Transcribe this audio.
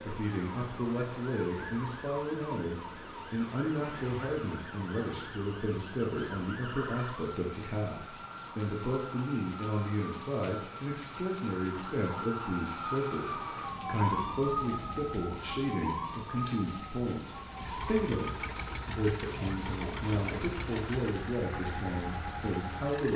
Proceeding up the left rail in a spiral alley, an unnatural hardness and reddish will have been discovered on the upper aspect of the path, and above the knee and on the inside, an extraordinary expanse of bruised surface, kind of closely stippled shading of contused points. It's bingo! The voice that came from the now a difficult boy of dread was saying, notice how little